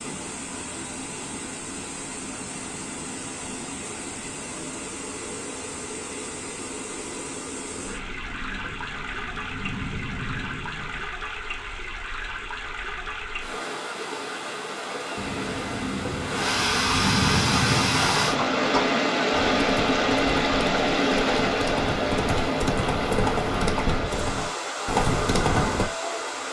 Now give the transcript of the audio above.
(no speech)